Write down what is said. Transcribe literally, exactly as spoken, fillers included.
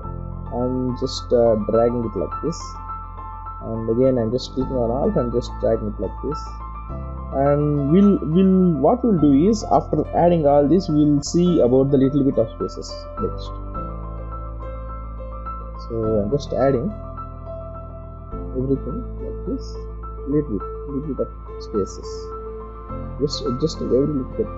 I'm just uh, dragging it like this, and again I'm just clicking on Alt and just dragging it like this. And we'll will what we'll do is, after adding all this, we'll see about the little bit of spaces next. So I'm just adding everything like this, little bit, little bit of spaces, just adjusting every little bit.